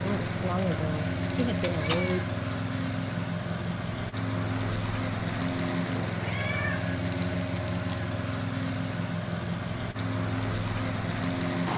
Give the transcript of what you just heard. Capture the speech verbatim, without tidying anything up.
That's long ago. He had been away.